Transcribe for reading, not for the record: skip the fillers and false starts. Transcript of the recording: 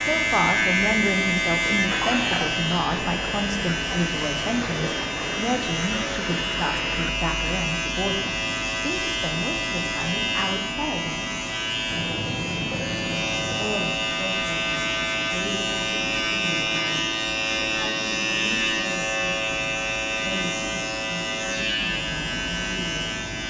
So far from rendering himself indispensable to Maud by constant physical attentions, Reggie, to be discussed between Dapper and subordinate, seemed to spend most of his time with Alice Faraday.